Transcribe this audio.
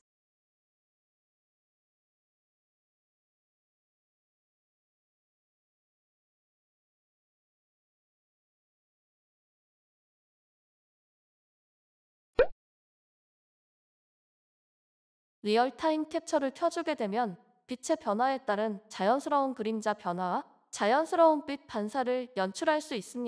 리얼타임 캡처를 켜주게 되면 빛의 변화에 따른 자연스러운 그림자 변화와 자연스러운 빛 반사를 연출할 수 있습니다.